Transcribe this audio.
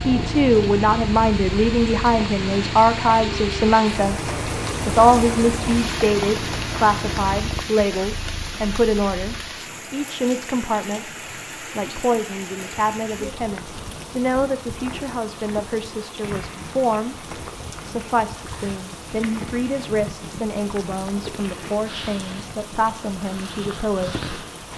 He too would not have minded leaving behind him those archives of Salamanca, with all his misdeeds dated, classified, labeled, and put in order, each in its compartment, like poisons in the cabinet of a chemist. To know that the future husband of her sister was to form sufficed the queen. Then he freed his wrists and ankle bones from the 4 chains that fastened him to the pillows.